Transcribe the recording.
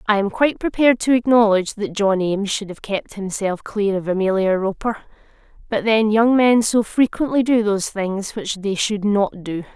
I am quite prepared to acknowledge that John Ames should have kept himself clear of Amelia Roper, but then young men so frequently do those things which they should not do.